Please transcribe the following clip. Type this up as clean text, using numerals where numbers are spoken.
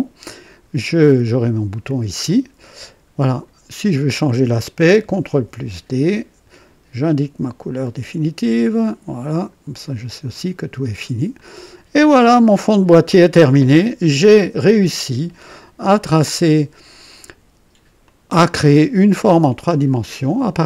j'aurai mon bouton ici. Voilà, si je veux changer l'aspect, CTRL+D, j'indique ma couleur définitive. Voilà, comme ça je sais aussi que tout est fini. Et voilà, mon fond de boîtier est terminé. J'ai réussi à créer une forme en 3 dimensions à partir